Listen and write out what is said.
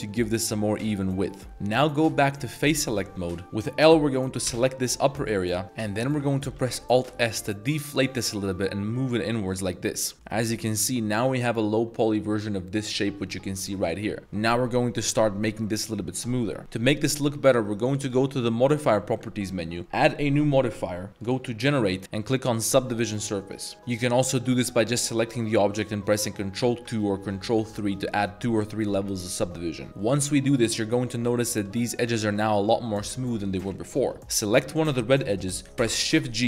to give this some more even width. Now go back to face select mode. With L, we're going to select this upper area, and then we're going to press Alt S to deflate this a little bit and move it inwards like this. As you can see, now we have a low poly version of this shape, which you can see right here. Now we're going to start making this a little bit smoother. To make this look better, we're going to go to the modifier properties menu, add a new modifier, go to generate, and click on subdivision surface. You can also do this by just selecting the object and pressing Ctrl 2 or Ctrl 3 to add 2 or 3 levels of subdivision. Once we do this, you're going to notice that these edges are now a lot more smooth than they were before. Select one of the red edges, press Shift G